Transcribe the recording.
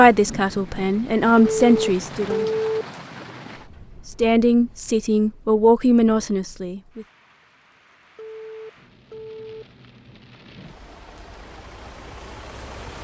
Beside this cattle pen, an armed sentry stood on guard, standing, sitting, or walking monotonously.